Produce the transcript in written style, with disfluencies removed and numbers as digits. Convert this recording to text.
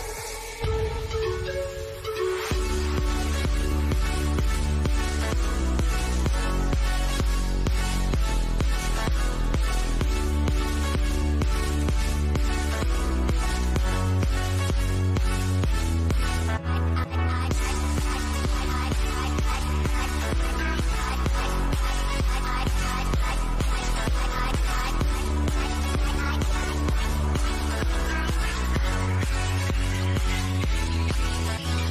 (no speech)